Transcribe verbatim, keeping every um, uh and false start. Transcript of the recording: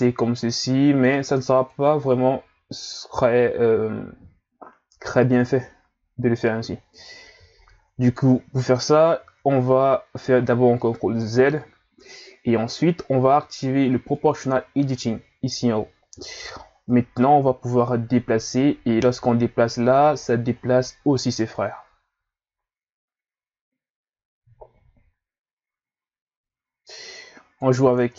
c'est comme ceci, mais ça ne sera pas vraiment très, euh, très bien fait de le faire ainsi. Du coup, pour faire ça, on va faire d'abord un contrôle Z et ensuite on va activer le Proportional Editing ici en haut. Maintenant, on va pouvoir déplacer et lorsqu'on déplace là, ça déplace aussi ses frères. On joue avec